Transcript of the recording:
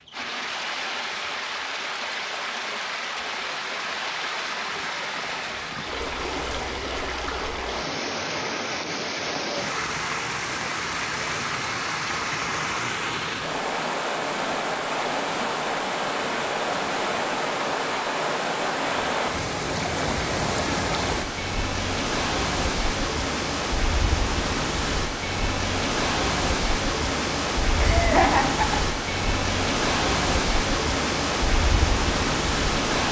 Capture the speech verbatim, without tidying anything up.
(no speech)